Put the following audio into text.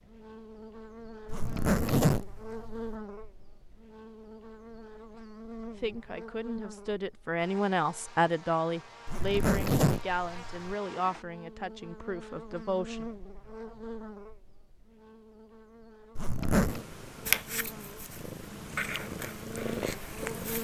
think I couldn't have stood it for anyone else, added Dolly, laboring to be gallant and really offering a touching proof of devotion.